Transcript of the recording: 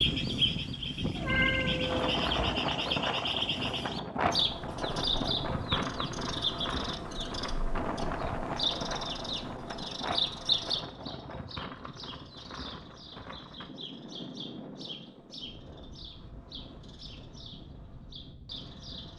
(no speech)